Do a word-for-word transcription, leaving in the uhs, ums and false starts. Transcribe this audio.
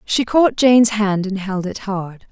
She caught Jane's hand and held it hard.